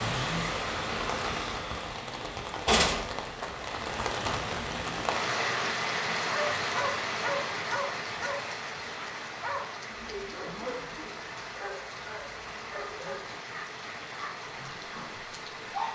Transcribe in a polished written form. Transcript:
(no speech)